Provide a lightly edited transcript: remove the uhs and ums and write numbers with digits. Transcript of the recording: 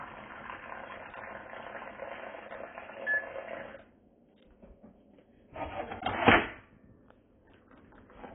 (no speech)